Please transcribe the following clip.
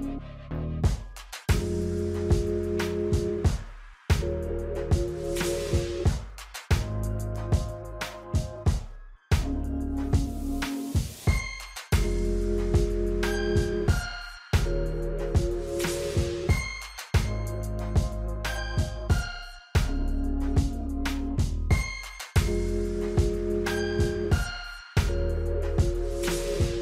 (no speech)